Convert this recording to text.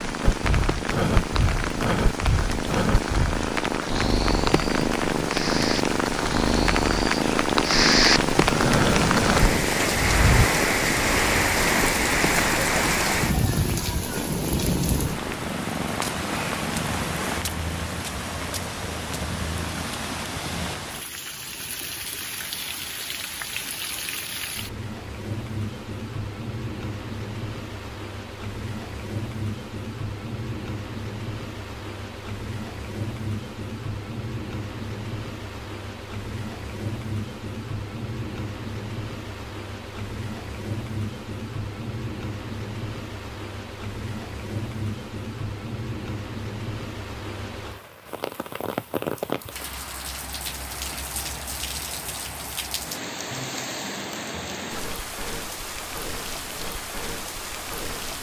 (no speech)